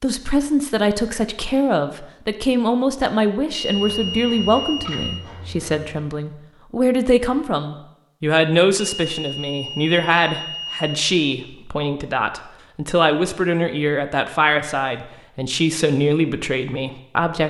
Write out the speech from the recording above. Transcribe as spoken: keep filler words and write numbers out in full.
Those presents that I took such care of, that came almost at my wish and were so dearly welcome to me, she said, trembling. Where did they come from? You had no suspicion of me, neither had, had she, pointing to Dot, until I whispered in her ear at that fireside, and she so nearly betrayed me. Object